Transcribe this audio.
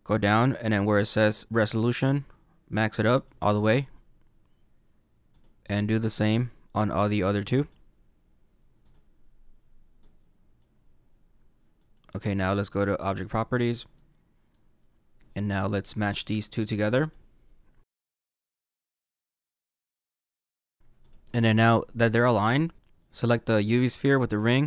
Go down, and then where it says resolution, max it up all the way. And do the same on all the other two. Okay, now let's go to object properties. And now let's match these two together. And then now that they're aligned, select the UV sphere with the ring